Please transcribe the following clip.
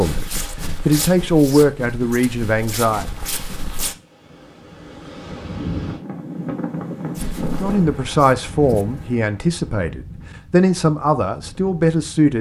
but it takes all work out of the region of anxiety. Not in the precise form he anticipated, then in some other, still better suited